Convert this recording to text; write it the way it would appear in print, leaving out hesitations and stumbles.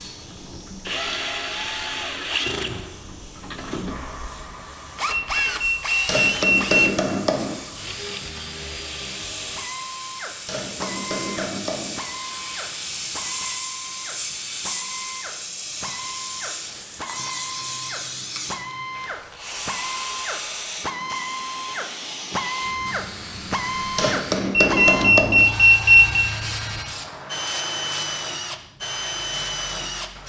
(no speech)